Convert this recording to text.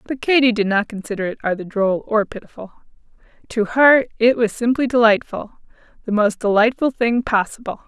But Katy did not consider it either droll or pitiful. To her, it was simply delightful, the most delightful thing possible.